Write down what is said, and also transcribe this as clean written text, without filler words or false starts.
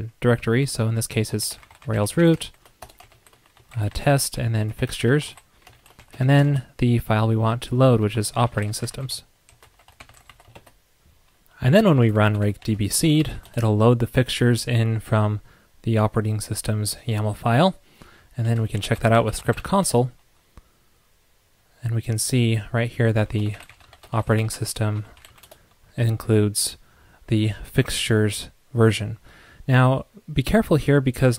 directory. So in this case, it's Rails root, test, and then fixtures, and then the file we want to load, which is operating systems. And then when we run rake dbseed, it'll load the fixtures in from the operating system's YAML file, and then we can check that out with script console, and we can see right here that the operating system includes the fixtures version. Now, be careful here because